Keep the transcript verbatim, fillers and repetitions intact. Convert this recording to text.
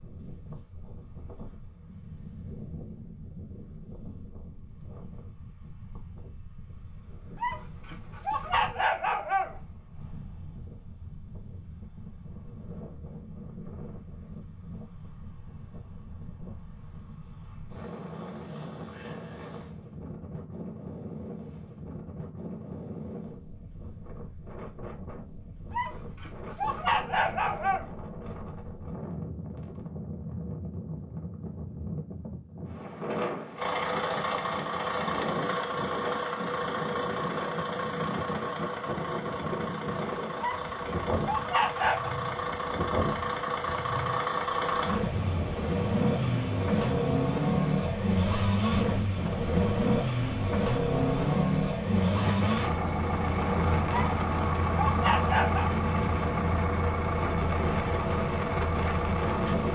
(no speech)